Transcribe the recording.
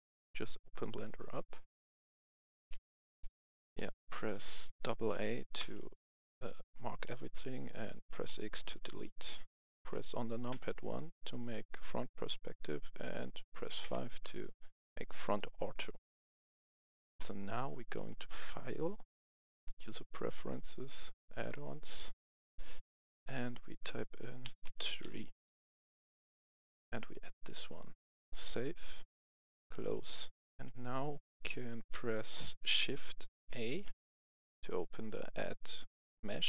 just open Blender up. Yeah, press AA to mark everything and press X to delete. Press on the numpad 1 to make front perspective and press 5 to make front ortho. So now we're going to File, User Preferences, Add-ons, and we type in tree. And we add this one. Save, close, and now can press Shift A to open the Add Mesh.